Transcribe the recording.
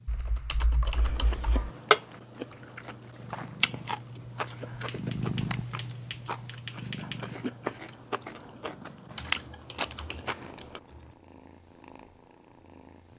(no speech)